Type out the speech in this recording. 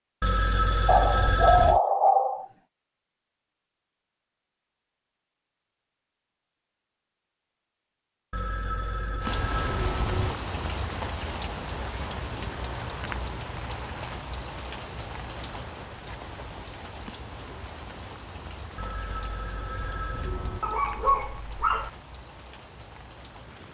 (no speech)